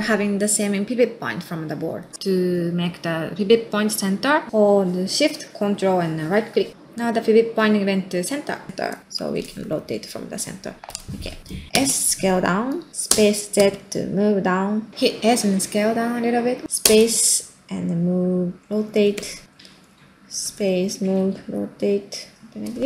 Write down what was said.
having the same pivot point from the board. To make the pivot point center, hold Shift, Control and right click. Now the pivot point went to center, so we can rotate from the center. Okay, S scale down, space Z to move down. Hit S and scale down a little bit. Space and move, rotate. Space, move, rotate.